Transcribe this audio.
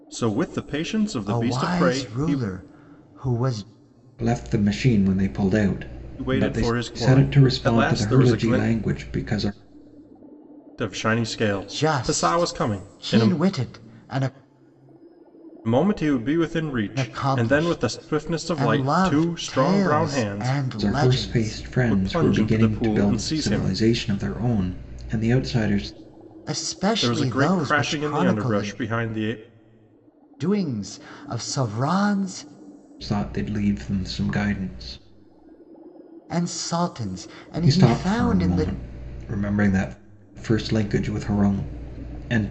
So with the patience of the beast of prey, ruler who was left the machine when they pulled out. He waited for his quarry. Decided to respond to the Herology language because of shiny scales. Psa was coming. Keen-witted and a moment he would be within reach, and then with the swiftness of light, two strong brown hands, our horse-faced friends were beginning to build a civilization of their own, and the outsiders. Especially there was a great crashing in the underbrush behind the doings of Sovrans. Thought they'd leave them some guidance. And Sultans, and he found in the remembering that first linkage with Harung, and